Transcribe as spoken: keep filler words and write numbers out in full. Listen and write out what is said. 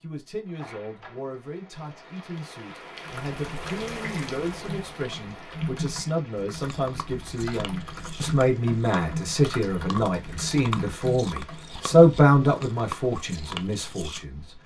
He was ten years old, wore a very tight Eton suit, and had the peculiarly loathsome expression which a snub-nose sometimes gives to the young. It just made me mad to sit here of a night and see him before me, so bound up with my fortunes and misfortunes,